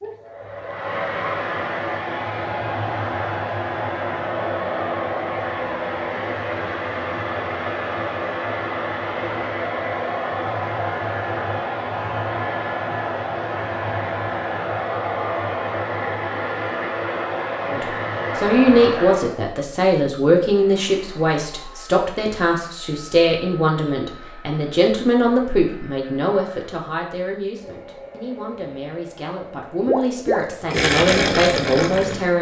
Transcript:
So unique was it that the sailors working in the ship's waist stopped their tasks to stare in wonderment, and the gentlemen on the poop made no effort to hide their amusement. Any wonder Mary's gallant but womanly spirit sank low in the face of all those terrors?